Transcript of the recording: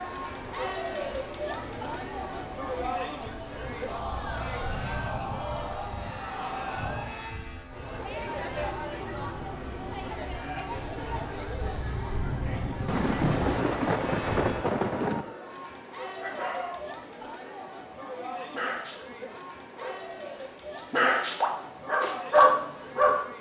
(no speech)